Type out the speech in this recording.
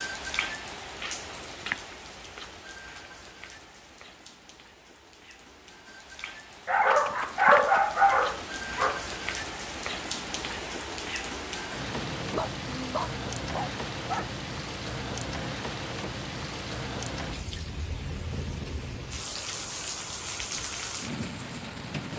(no speech)